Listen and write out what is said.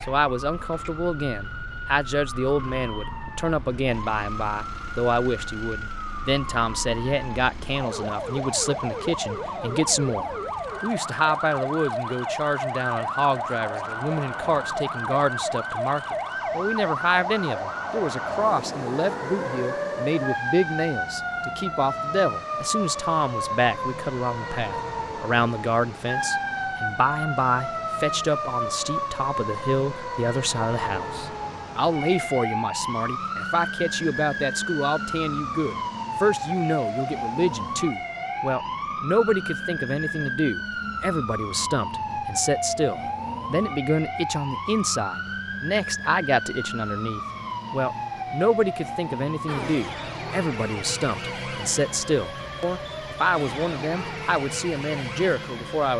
So I was uncomfortable again. I judged the old man would turn up again by and by, though I wished he wouldn't. Then Tom said he hadn't got candles enough and he would slip in the kitchen and get some more. We used to hop out of the woods and go charging down on hog drivers or women in carts taking garden stuff to market. Well, we never hived any of them. There was a cross in the left boot heel made with big nails to keep off the devil. As soon as Tom was back, we cut along the path, around the garden fence, and by fetched up on the steep top of the hill the other side of the house. I'll lay for you, my smarty, and if I catch you about that school, I'll tan you good. First, you know you'll get religion, too. Well, nobody could think of anything to do. Everybody was stumped and sat still. Then it begun to itch on the inside. Next, I got to itching underneath. Well, nobody could think of anything to do. Everybody was stumped and sat still. Or, if I was one of them, I would see a man in Jericho before I